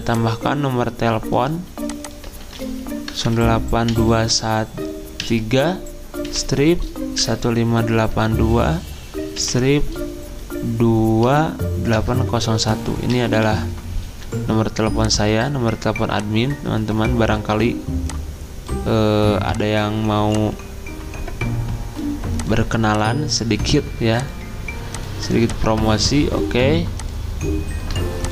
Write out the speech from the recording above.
Tambahkan nomor telepon 0821-1582-2801. Ini adalah nomor telepon saya, nomor telepon admin. Teman-teman barangkali ada yang mau berkenalan sedikit ya, sedikit promosi. Oke.